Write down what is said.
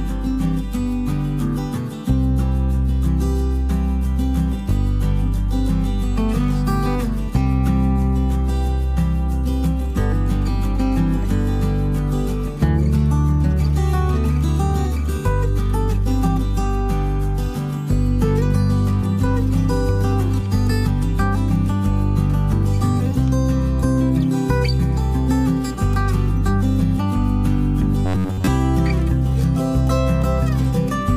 (no speech)